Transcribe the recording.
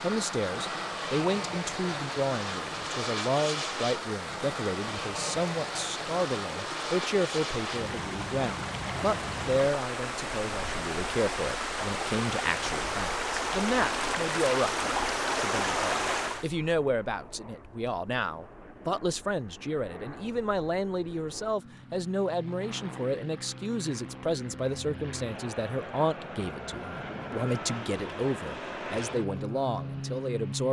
From the stairs, they went into the drawing room, which was a large, bright room, decorated with a somewhat startling but cheerful paper of a blue ground. But there, I don't suppose I should really care for it, when it came to actual facts. The map may be alright, said Grandpa. If you know whereabouts in it we are now. Thoughtless friends jeer at it, and even my landlady herself has no admiration for it and excuses its presence by the circumstances that her aunt gave it to her, wanted to get it over as they went along until they had absorbed